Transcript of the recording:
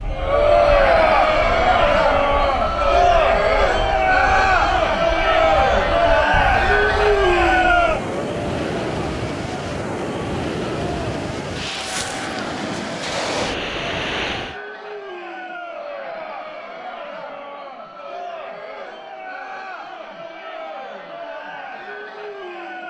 (no speech)